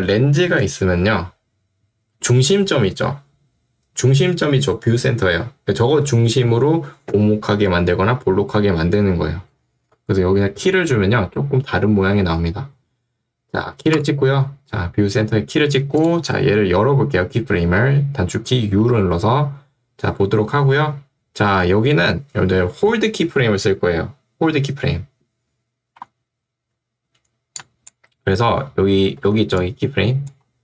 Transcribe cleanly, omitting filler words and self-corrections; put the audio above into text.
렌즈가 있으면요, 중심점이 있죠. 중심점이 저 뷰 센터예요. 저거 중심으로 오목하게 만들거나 볼록하게 만드는 거예요. 그래서 여기다 키를 주면요, 조금 다른 모양이 나옵니다. 자, 키를 찍고요. 자, 뷰 센터에 키를 찍고, 자, 얘를 열어볼게요. 키프레임을 단축키 U로 눌러서 자, 보도록 하고요. 자, 여기는 여러분들 홀드 키프레임을 쓸 거예요. 홀드 키프레임. 그래서 여기 있죠, 이 키프레임.